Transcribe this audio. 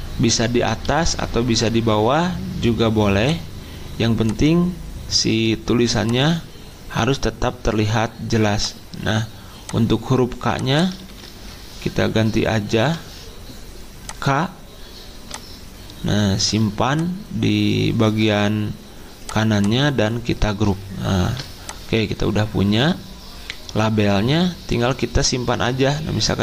bisa di atas atau bisa di bawah juga boleh. Yang penting si tulisannya harus tetap terlihat jelas. Nah, untuk huruf K-nya kita ganti aja K. Nah, simpan di bagian kanannya dan kita grup. Nah, oke, kita udah punya labelnya, tinggal kita simpan aja. Nah, misalkan